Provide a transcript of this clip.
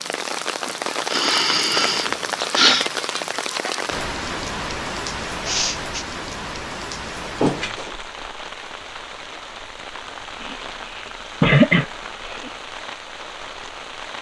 (no speech)